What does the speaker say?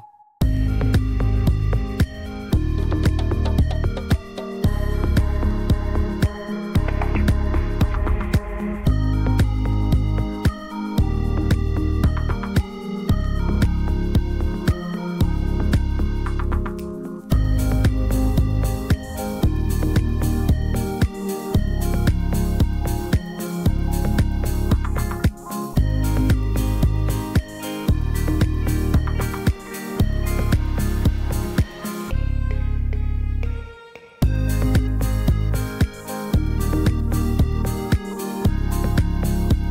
(no speech)